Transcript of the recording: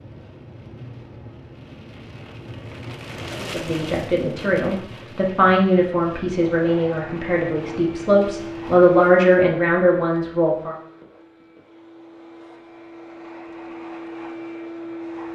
of the injected material. The fine uniform pieces remaining are comparatively steep slopes, while the larger and rounder ones roll far.